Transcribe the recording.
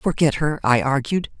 Forget her, I argued.